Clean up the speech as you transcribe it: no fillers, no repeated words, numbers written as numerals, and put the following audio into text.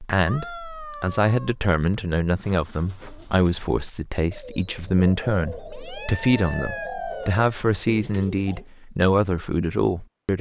and, as I had determined to know nothing of them, I was forced to taste each of them in turn, to feed on them, to have for a season indeed no other food at all.